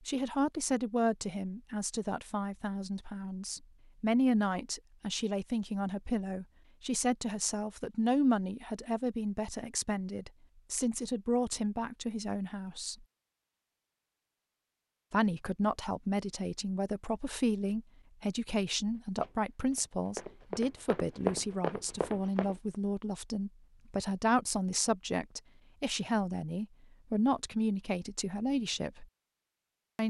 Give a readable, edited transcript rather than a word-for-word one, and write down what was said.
She had hardly said a word to him as to that £5,000. Many a night, as she lay thinking on her pillow, she said to herself that no money had ever been better expended, since it had brought him back to his own house. Fanny could not help meditating whether proper feeling, education, and upright principles did forbid Lucy Roberts to fall in love with Lord Lufton, but her doubts on this subject, if she held any, were not communicated to her ladyship.